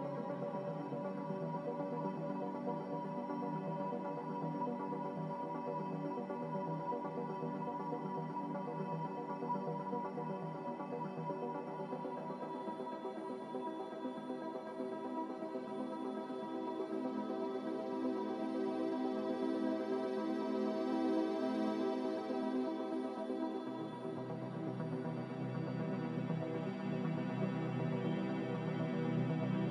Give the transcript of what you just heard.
(no speech)